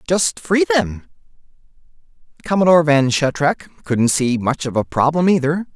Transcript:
Just free them. Commodore Van Schatrack couldn't see much of a problem either.